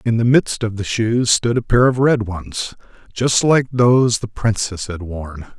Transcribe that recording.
In the midst of the shoes stood a pair of red ones, just like those the princess had worn.